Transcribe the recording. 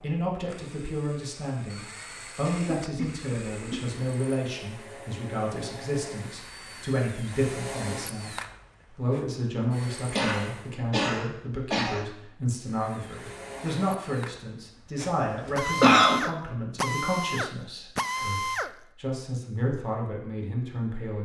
In an object of the pure understanding, only that is internal which has no relation, as regards its existence, to anything different from itself. Although it's a general receptioner, the counselor, the bookkeepers, and stenographer, does not, for instance, desire represent the complement of the consciousness. Just as the mere thought of it made him turn pale